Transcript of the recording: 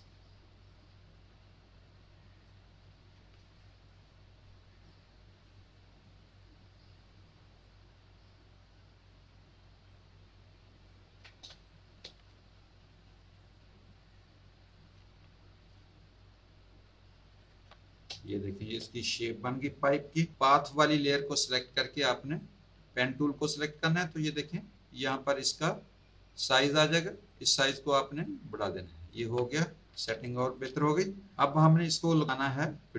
ये देखिए इसकी शेप बन गई पाइप की। पाथ वाली लेयर को सिलेक्ट करके आपने पेन टूल को सिलेक्ट करना है। तो ये देखें यहाँ पर इसका साइज आ जाएगा, इस साइज को आपने बढ़ा देना है। ये हो गया, सेटिंग और बेहतर हो गई। अब हमने इसको लगाना है